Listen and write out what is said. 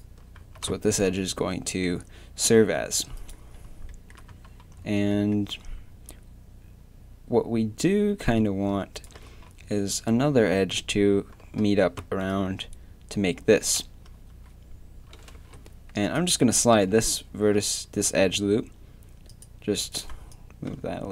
That's what this edge is going to serve as. And what we do kind of want is another edge to meet up around to make this. And I'm just going to slide this edge loop, just move that a little.